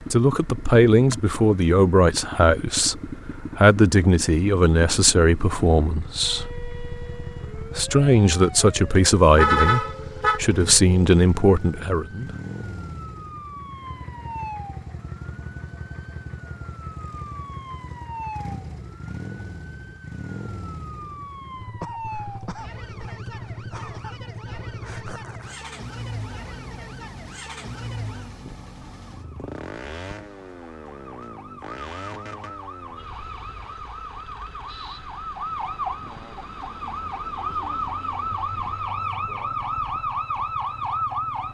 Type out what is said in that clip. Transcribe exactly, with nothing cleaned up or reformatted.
To look at the palings before the Obrights' house had the dignity of a necessary performance. Strange that such a piece of idling should have seemed an important errand.